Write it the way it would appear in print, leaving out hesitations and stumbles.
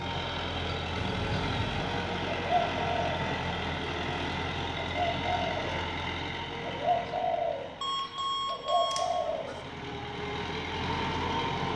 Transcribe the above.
(no speech)